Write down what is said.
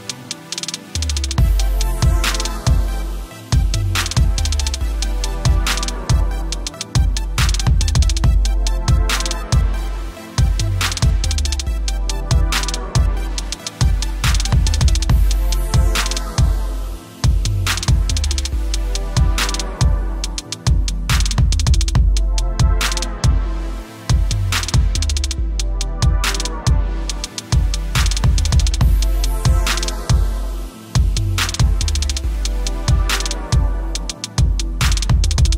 (no speech)